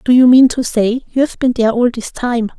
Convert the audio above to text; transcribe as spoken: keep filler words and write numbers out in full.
Do you mean to say you have been there all this time?